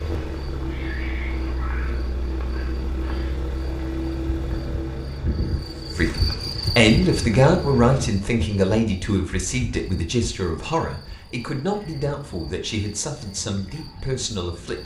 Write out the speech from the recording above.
And if the guard were right in thinking the lady to have received it with a gesture of horror, it could not be doubtful that she had suffered some deep personal affliction.